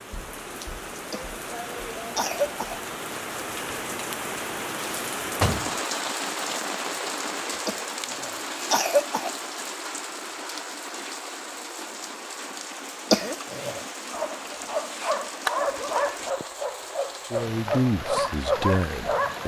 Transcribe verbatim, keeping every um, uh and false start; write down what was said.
Grey Goose is dead.